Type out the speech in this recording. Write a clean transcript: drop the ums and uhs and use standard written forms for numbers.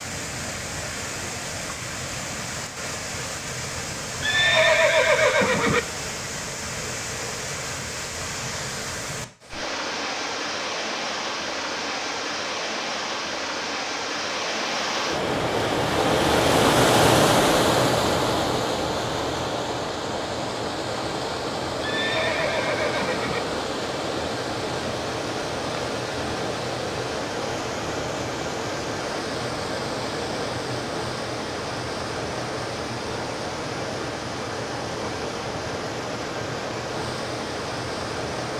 (no speech)